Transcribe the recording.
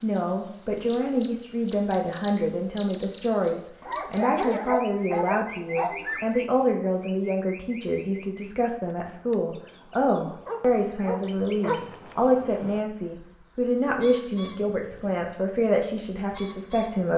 No, but Joanna used to read them by the hundred and tell me the stories, and I heard Father read aloud to you, and the older girls and the younger teachers used to discuss them at school. Oh, very smiles of relief, all except Nancy, who did not wish to meet Gilbert's glance for fear that she should have to suspect him of